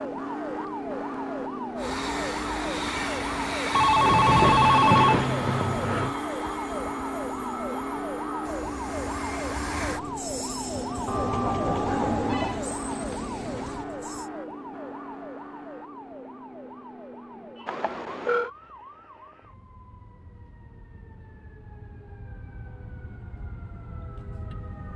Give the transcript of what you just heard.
(no speech)